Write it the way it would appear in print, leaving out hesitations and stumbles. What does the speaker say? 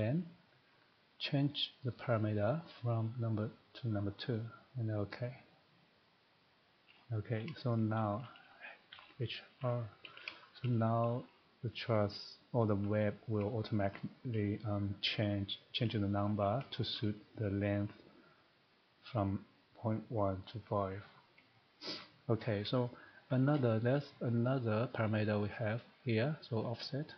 Then change the parameter from number to number 2 and OK. Okay, so now HR. So now the trust or the web will automatically change the number to suit the length from 0.1 to 5. Okay, so another parameter we have here, so offset.